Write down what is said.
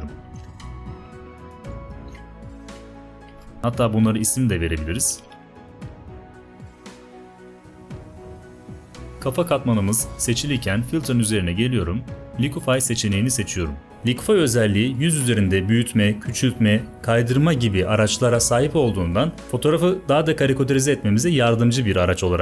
Hatta bunlara isim de verebiliriz. Kafa katmanımız seçiliyken filtrenin üzerine geliyorum. Liquify seçeneğini seçiyorum. Liquify özelliği yüz üzerinde büyütme, küçültme, kaydırma gibi araçlara sahip olduğundan fotoğrafı daha da karikatürize etmemize yardımcı bir araç olarak